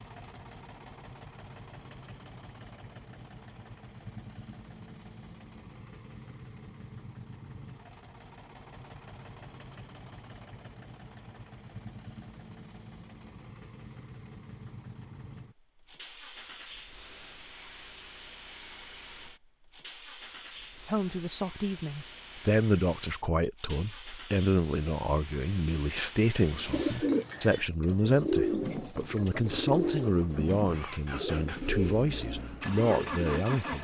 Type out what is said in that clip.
Home through the soft evening. Then the doctor's quiet tone, evidently not arguing, merely stating something. The reception room was empty, but from the consulting room beyond came the sound of two voices, not very amicable.